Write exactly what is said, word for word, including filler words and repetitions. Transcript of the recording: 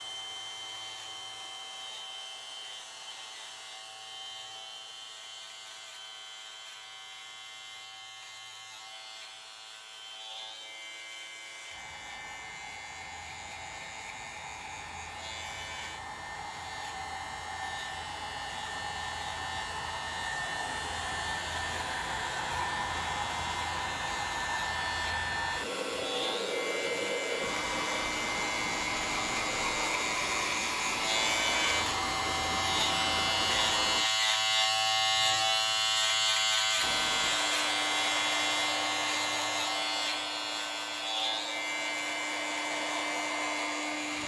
(no speech)